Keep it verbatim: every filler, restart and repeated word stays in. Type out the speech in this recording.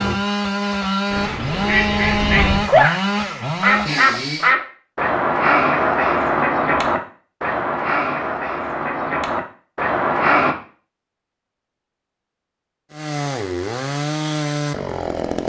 (no speech)